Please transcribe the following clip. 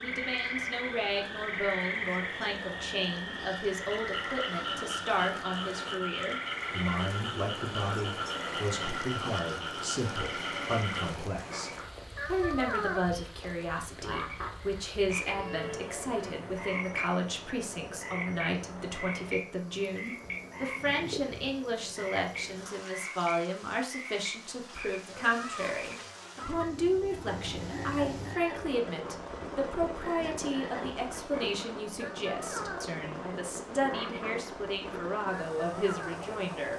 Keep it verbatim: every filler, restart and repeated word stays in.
He demands no rag nor bone nor plank of chain of his old equipment to start on his career. The mind, like the body, was quickly hard, simple, uncomplex. I remember the buzz of curiosity which his advent excited within the college precincts on the night of the twenty-fifth of June. The French and English selections in this volume are sufficient to prove the contrary. Upon due reflection, I frankly admit the propriety of the explanation you suggest, concerned by the studied hair-splitting farrago of his rejoinder.